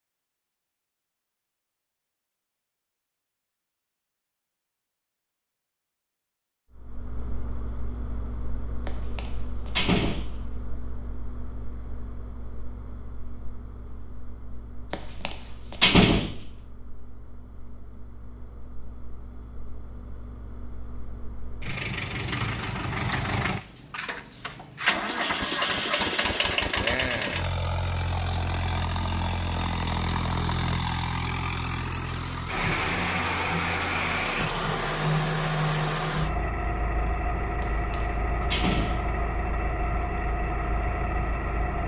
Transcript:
(no speech)